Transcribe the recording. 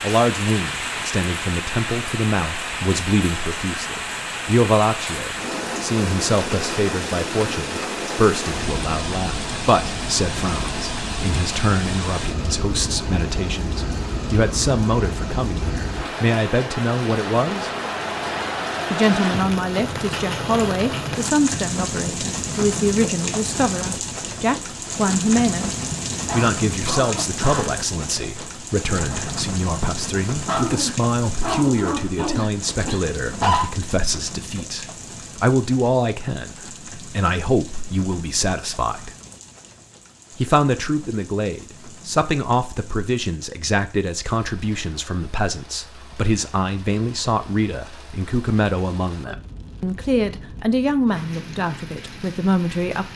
A large wound, extending from the temple to the mouth, was bleeding profusely. Diavolaccio, seeing himself thus favored by fortune, burst into a loud laugh. "But," said Franz, in his turn interrupting his host's meditations, "you had some motive for coming here. May I beg to know what it was?" "The gentleman on my left is Jack Holloway, the Sunstone operator, who is the original discoverer. Jack, Juan Jimenez." "Do not give yourselves the trouble, Excellency," returned Signor Pastrini, with a smile peculiar to the Italian speculator when he confesses defeat. "I will do all I can, and I hope you will be satisfied." He found the troop in the glade, supping off the provisions exacted as contributions from the peasants, but his eye vainly sought Rita and Cucumetto among them. Cleared, and a young man looked out of it with the momentary